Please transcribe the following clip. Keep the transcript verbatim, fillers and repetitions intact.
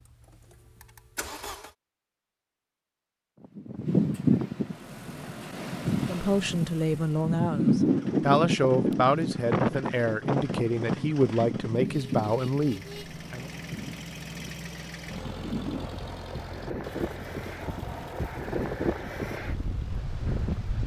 Compulsion to labor long hours. Balashov bowed his head with an air indicating that he would like to make his bow and leave.